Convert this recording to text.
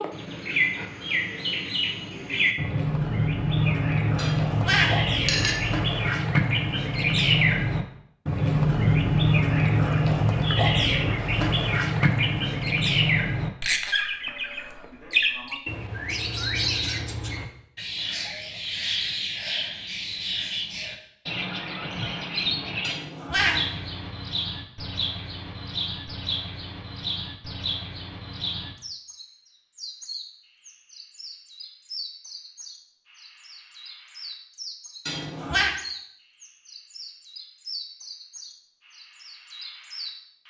(no speech)